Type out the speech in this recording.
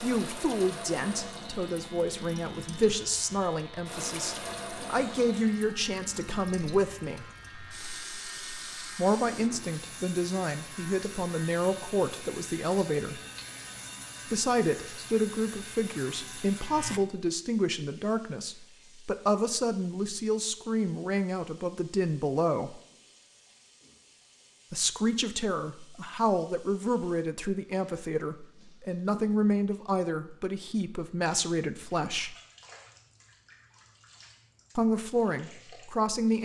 You fool, Dent! Toga's voice rang out with vicious, snarling emphasis. I gave you your chance to come in with me. More by instinct than design, he hit upon the narrow court that was the elevator. Beside it stood a group of figures, impossible to distinguish in the darkness, but of a sudden Lucille's scream rang out above the din below. A screech of terror, a howl that reverberated through the amphitheater, and nothing remained of either but a heap of macerated flesh. On the flooring, crossing the